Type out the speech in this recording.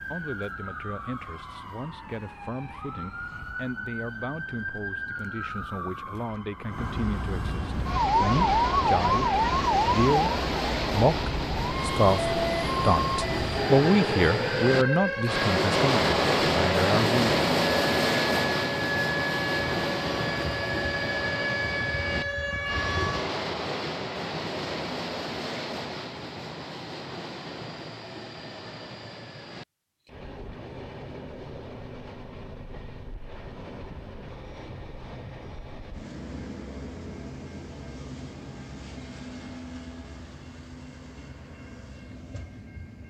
Only let the material interests once get a firm footing, and they are bound to impose the conditions on which alone they can continue to exist. When, jibe, jeer, mock, scoff, taunt. But we here, we are not this kind of scholar, neither are we.